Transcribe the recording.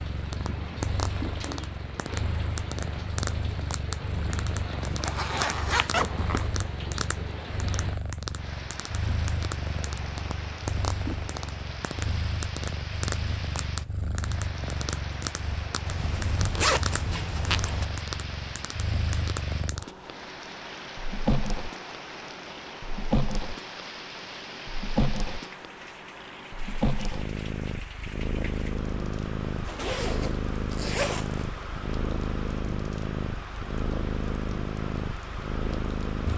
(no speech)